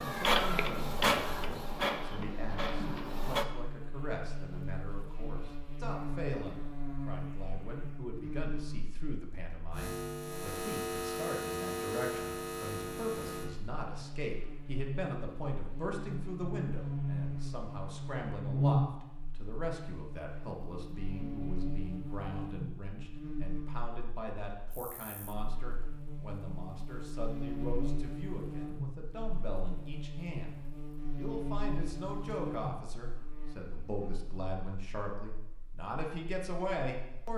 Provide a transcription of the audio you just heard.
So the act, much like a caress than a matter of course. Stop Phelan, cried Gladwin, who had begun to see through the pantomime. The Queen had started in that direction, but his purpose was not escape. He had been on the point of bursting through the window and somehow scrambling aloft to the rescue of that helpless being who was being ground and wrenched and pounded by that porcine monster, when the monster suddenly rose to view again with a dumbbell in each hand. "You'll find it's no joke, officer," said the bogus Gladwin sharply. "Not if he gets away."